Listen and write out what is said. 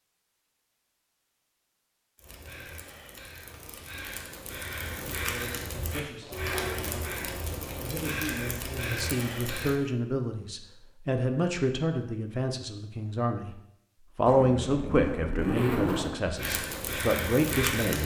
With Persian abilities, and had much retarded the advances of the king's army. Following so quick after many other successes, brought great dismay